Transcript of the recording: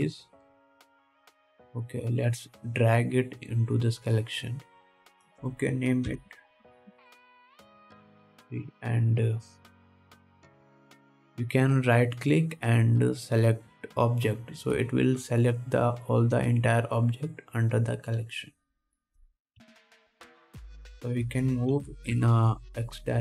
is. Okay, let's drag it into this collection. Okay, name it and you can right click and select object, so it will select all the entire object under the collection. So we can move in a X direction.